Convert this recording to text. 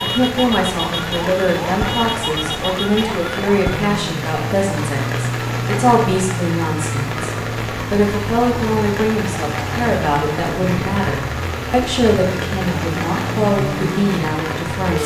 I can't feel myself into a litter of young foxes or get into a fury of passion about pheasants' eggs. It's all beastly nonsense. But if a fellow can only bring himself to care about it, that wouldn't matter. I'm sure that a cannon would not quarrel with the bean out of defiance.